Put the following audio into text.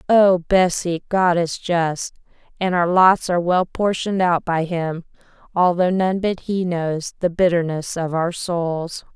Oh, Bessie, God is just, and our lots are well portioned out by him, although none but he knows the bitterness of our souls.